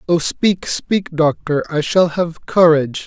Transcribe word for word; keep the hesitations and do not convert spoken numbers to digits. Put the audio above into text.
Oh, speak, speak, doctor, I shall have courage.